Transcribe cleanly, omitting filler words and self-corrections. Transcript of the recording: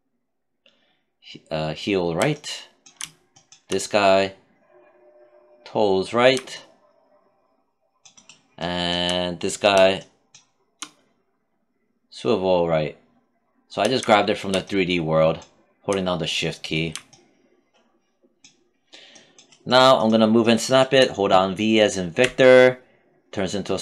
heal right. This guy tolls right. And this guy swivel right. So I just grabbed it from the 3D world, holding down the shift key. Now I'm gonna move and snap it, hold down V as in Victor, turns into a